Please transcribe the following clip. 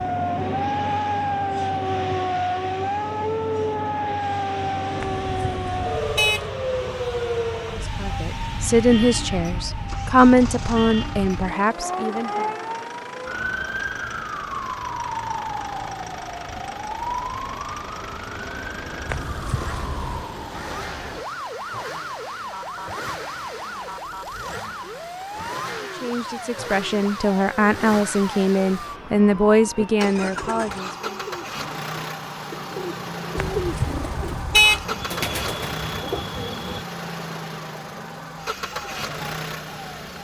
Sit in his chairs, comment upon, and perhaps even help. Changed its expression till her Aunt Allison came in, and the boys began their apologies.